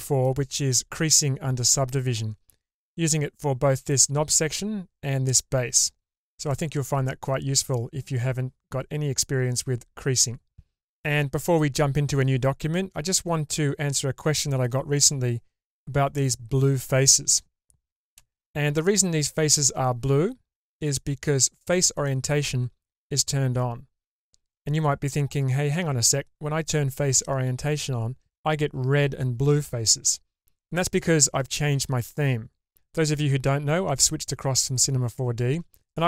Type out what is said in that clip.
4, which is creasing under subdivision, using it for both this knob section and this base. So I think you'll find that quite useful if you haven't got any experience with creasing. And before we jump into a new document, I just want to answer a question that I got recently about these blue faces. And the reason these faces are blue is because face orientation is turned on. And you might be thinking, hey, hang on a sec, when I turn face orientation on, I get red and blue faces. And that's because I've changed my theme. Those of you who don't know, I've switched across from Cinema 4D, and